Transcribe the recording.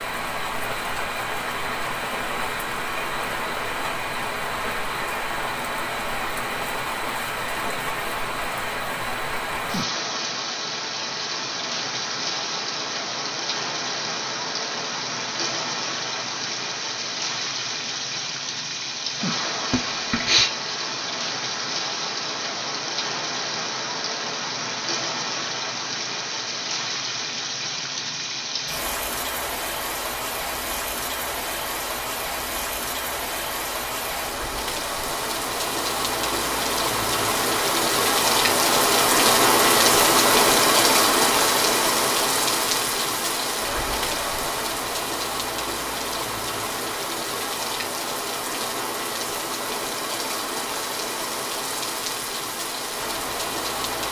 (no speech)